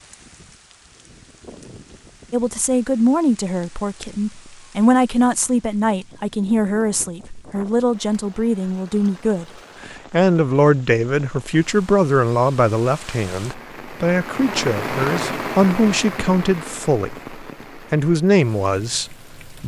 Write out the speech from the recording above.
Able to say good morning to her, poor kitten, and when I cannot sleep at night, I can hear her asleep. Her little gentle breathing will do me good. And of Lord David, her future brother-in-law by the left hand, by a creature of hers on whom she counted fully, and whose name was